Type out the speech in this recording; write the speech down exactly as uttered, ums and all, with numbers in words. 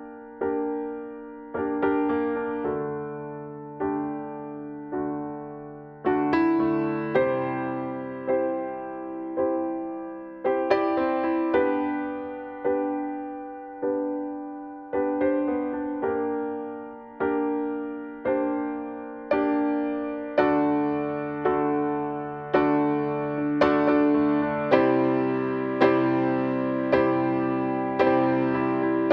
(no speech)